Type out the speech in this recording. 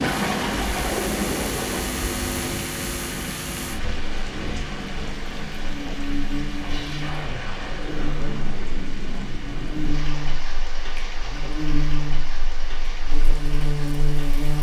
(no speech)